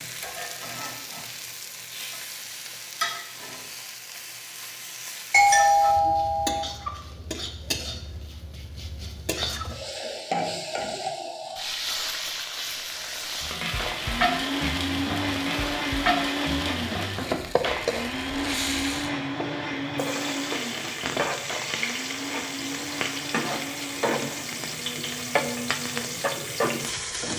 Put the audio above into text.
(no speech)